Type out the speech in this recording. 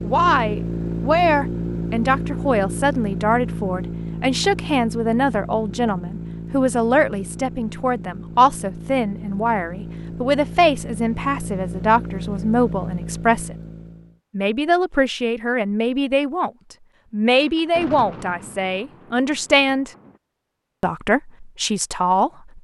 Why? Where? And Dr. Hoyle suddenly darted forward and shook hands with another old gentleman, who was alertly stepping toward them, also thin and wiry, but with a face as impassive as the doctor's was mobile and expressive. Maybe they'll appreciate her, and maybe they won't. Maybe they won't, I say. Understand? Doctor, she's tall,